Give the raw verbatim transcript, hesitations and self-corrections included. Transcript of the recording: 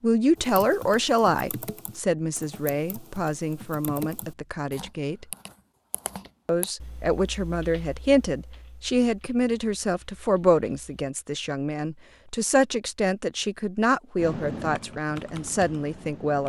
"Will you tell her, or shall I?" said Missus Ray, pausing for a moment at the cottage gate. Those at which her mother had hinted she had committed herself to forebodings against this young man, to such extent that she could not wheel her thoughts round and suddenly think well